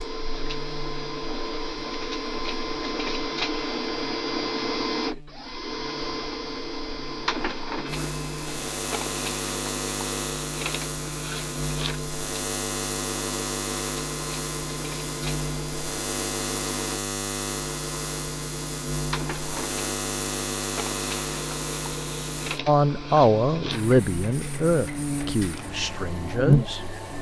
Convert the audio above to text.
On our Libyan Earth, cute strangers.